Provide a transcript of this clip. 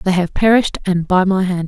they have perished, and by my hand.